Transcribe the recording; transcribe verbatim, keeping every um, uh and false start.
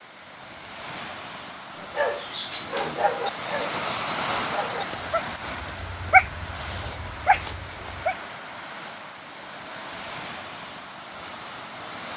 (no speech)